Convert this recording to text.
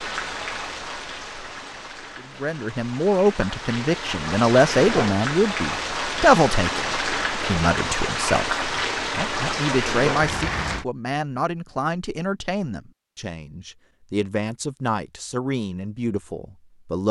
would render him more open to conviction than a less able man would be. "Devil take it," he muttered to himself. "Don't let me betray my secrets to a man not inclined to entertain them." Change. The advance of night, serene and beautiful.